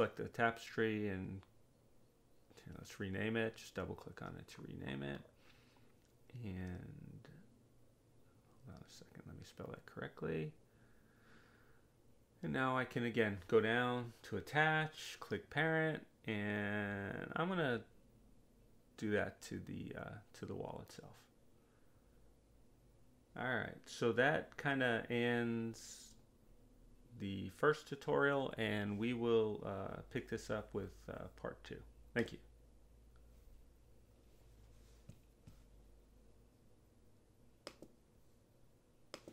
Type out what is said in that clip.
Select the tapestry and let's rename it. Just double click on it to rename it. And hold on a second, let me spell that correctly. And now I can again go down to attach, click parent, and I'm gonna do that to the wall itself. All right, so that kind of ends the first tutorial, and we will pick this up with part 2. Thank you.